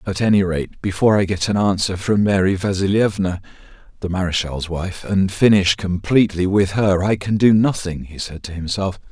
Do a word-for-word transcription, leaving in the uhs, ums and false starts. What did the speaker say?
At any rate, before I get an answer from Mary Vasilievna, the Marechal's wife, and finish completely with her, I can do nothing, he said to himself.